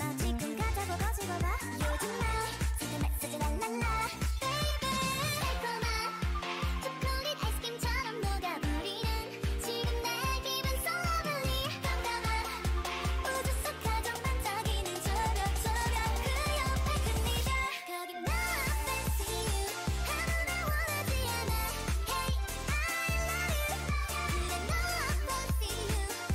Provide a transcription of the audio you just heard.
지금 가자고 거지고 봐 요즘 날 지금 메시지 랄랄라 Baby 달콤한 초콜릿 아이스크림처럼 녹아버리는 지금 내 기분 so lovely 깜깜한 우주 속 가장 반짝이는 저벽 그 옆에 큰 네가 거기 나 fancy you 아무나 원하지 않아 Hey I love you 근데 너 fancy you